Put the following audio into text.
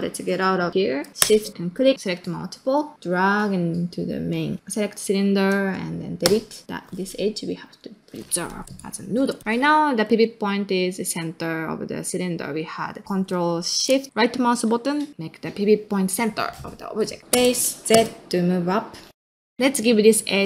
Let's get out of here. Shift and click, select multiple, drag into the main. Select cylinder and then delete that. This edge we have to preserve as a noodle. Right now, the pivot point is the center of the cylinder. We had Control Shift, right mouse button, make the pivot point center of the object. Base Z to move up. Let's give this edge